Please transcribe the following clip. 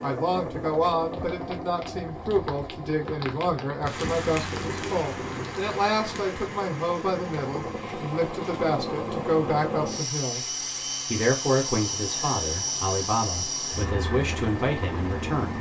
I longed to go on, but it did not seem frugal to dig any longer after my basket was full, and at last I took my hoe by the middle and lifted the basket to go back up the hill. He therefore acquainted his father, Ali Baba, with his wish to invite him in return.